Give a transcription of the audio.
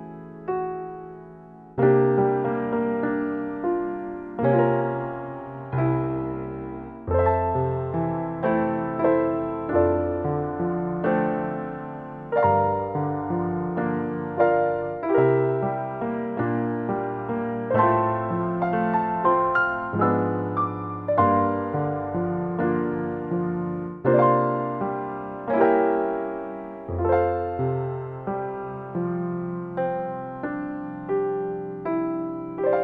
(no speech)